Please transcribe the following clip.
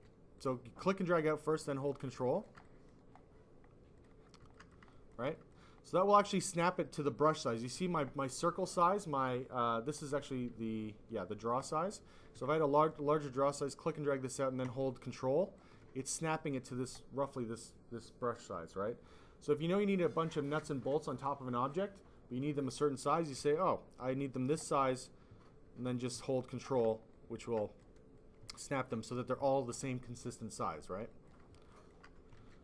So click and drag out first, then hold Control. Right? So that will actually snap it to the brush size. You see my circle size, this is actually the draw size. So if I had a larger draw size, click and drag this out and then hold Control, it's snapping it to this, roughly this brush size, right? So if you know you need a bunch of nuts and bolts on top of an object, but you need them a certain size, you say, oh, I need them this size, and then just hold Control, which will snap them so that they're all the same consistent size, right?